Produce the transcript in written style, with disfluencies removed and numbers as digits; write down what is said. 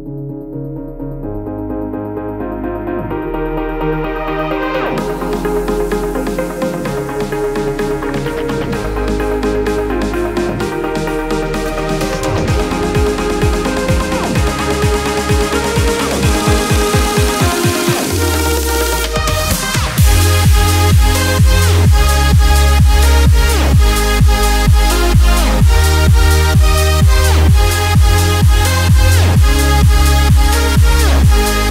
(no speech)